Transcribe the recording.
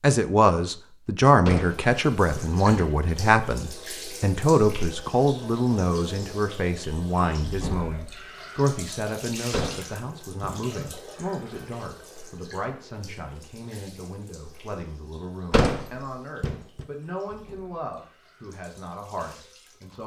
As it was, the jar made her catch her breath and wonder what had happened, and Toto put his cold little nose into her face and whined dismally. Dorothy sat up and noticed that the house was not moving, nor was it dark, for the bright sunshine came in at the window, flooding the little room. And on earth, but no one can love who has not a heart. And so